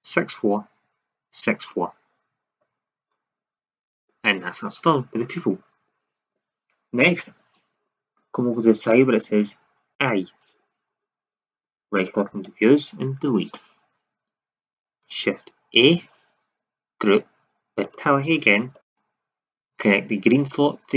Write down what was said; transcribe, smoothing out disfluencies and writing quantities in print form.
6 fois, 6 fois. And that's us done with the pupil. Next, come over to the side where it says I. Right click on diffuse and delete. Shift A, group, vitality again, connect the green slot to